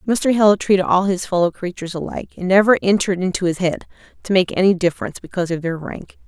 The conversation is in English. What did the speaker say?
Mr. Hill treated all his fellow creatures alike and never entered into his head to make any difference because of their rank.